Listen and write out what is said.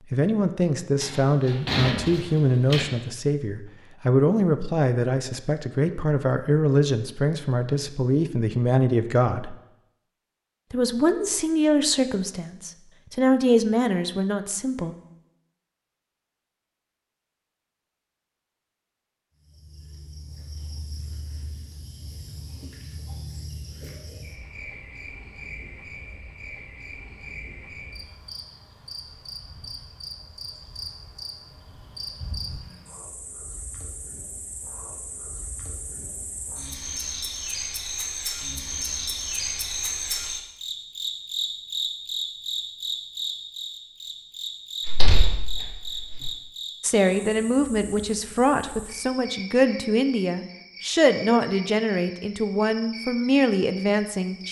If anyone thinks this founded on too human a notion of the Savior, I would only reply that I suspect a great part of our irreligion springs from our disbelief in the humanity of God. There was one singular circumstance. Thénardier's manners were not simple. That a movement which is fraught with so much good to India should not degenerate into one for merely advancing